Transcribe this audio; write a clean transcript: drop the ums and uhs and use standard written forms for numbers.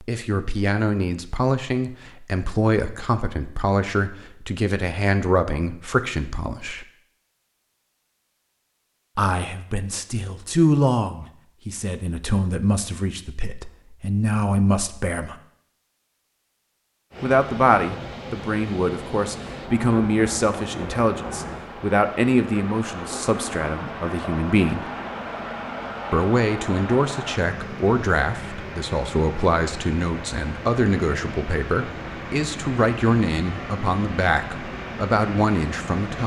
If your piano needs polishing, employ a competent polisher to give it a hand-rubbing friction polish. "I have been still too long," he said in a tone that must have reached the pit, "and now I must bear my..." Without the body, the brain would, of course, become a mere selfish intelligence, without any of the emotional substratum of the human being. For a way to endorse a check or draft, this also applies to notes and other negotiable paper, is to write your name upon the back, about 1 inch from the top.